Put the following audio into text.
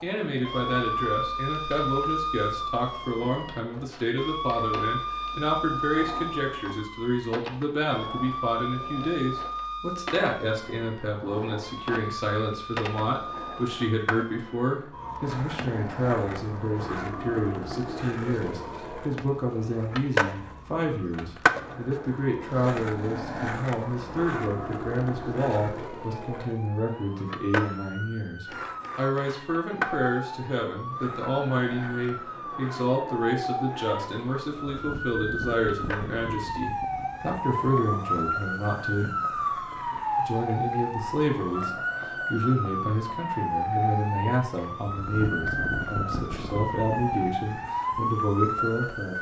Animated by that address, Anna Pavlovna's guests talked for a long time of the state of the fatherland, and offered various conjectures as to the result of the battle to be fought in a few days. "What's that?" asked Anna Pavlovna, securing silence for the lot, which she had heard before. "His missionary travels embraces a period of 16 years, his book on the Zambesi 5 years, and if the great traveler lives to come home, his third book, the grandest of all, must contain the records of 8 or 9 years. I raise fervent prayers to heaven that the Almighty may exalt the race of the just and mercifully fulfill the desires of your Majesty." Dr. Furthering begged him not to join in any of the slave raids usually made by his countrymen, the men of Nyassa, on the neighbors, and of such self-abnegation and devoted philanthropy